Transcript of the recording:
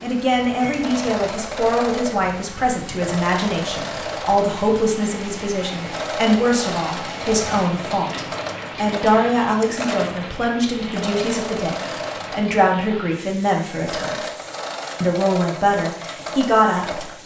And again, every detail of his quarrel with his wife is present to his imagination, all the hopelessness of his position, and worst of all, his own fault. And Darya Alexandrovna plunged into the duties of the day, and drowned her grief in them for a time. And a roll like butter, he got up,